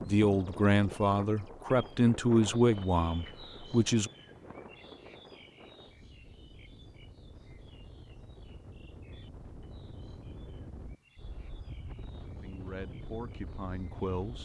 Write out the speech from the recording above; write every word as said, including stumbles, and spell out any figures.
The old grandfather crept into his wigwam, which is red porcupine quills